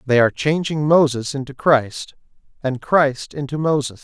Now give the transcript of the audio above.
They are changing Moses into Christ, and Christ into Moses.